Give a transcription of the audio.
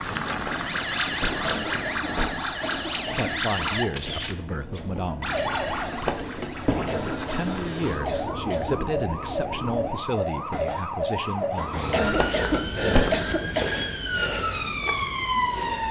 But 5 years after the birth of Madame Michel. In those tender years, she exhibited an exceptional facility for the acquisition of